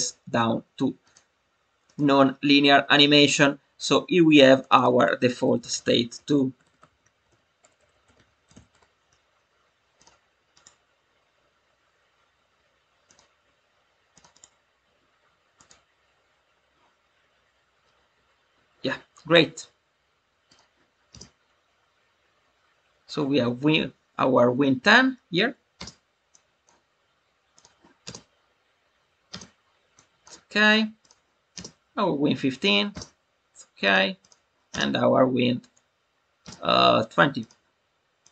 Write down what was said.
down to non-linear animation. So here we have our default state too. Yeah, great. So we have our Win10 here. Okay. Our Win15. Okay. And our Win20.